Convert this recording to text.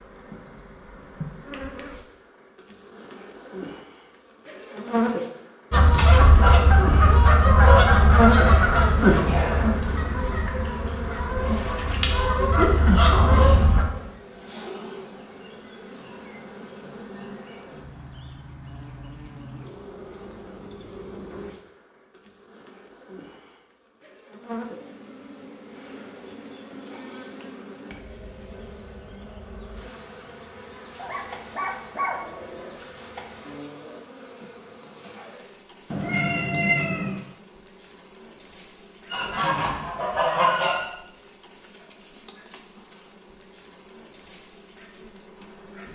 (no speech)